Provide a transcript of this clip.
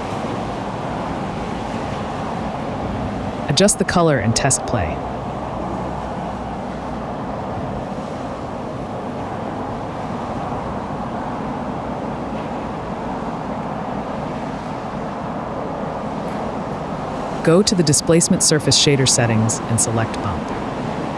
Adjust the color and test play. Go to the Displacement Surface Shader settings and select Bump.